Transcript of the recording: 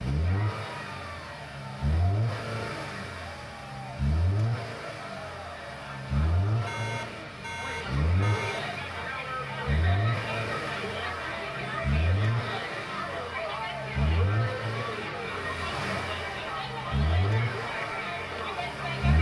(no speech)